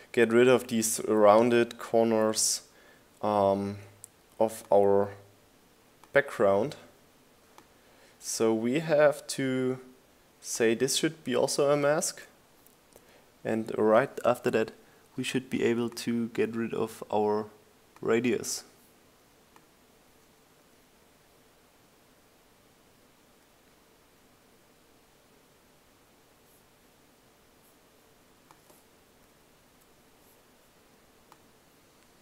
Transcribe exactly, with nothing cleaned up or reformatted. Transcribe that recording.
get rid of these rounded corners um, of our background. So we have to say this should be also a mask, and right after that we should be able to get rid of our radius.